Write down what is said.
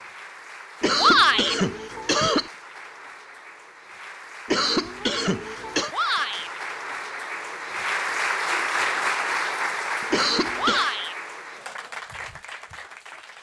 Why?